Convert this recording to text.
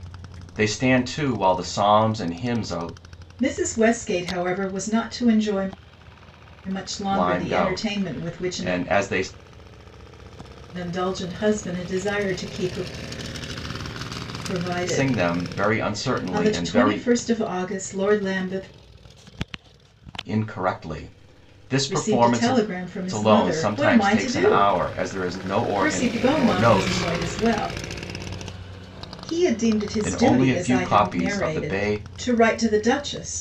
They stand too while the psalms and hymns are. Mrs. Westgate, however, was not to enjoy much longer the entertainment with which an indulgent husband had desired to keep her provided. Sing them very uncertainly on the 21st of August, Lord Lambeth incorrectly. This performance alone sometimes takes an hour, as there is no organ or notes. Well. He had deemed it his duty, as I have narrated, to write to the Duchess.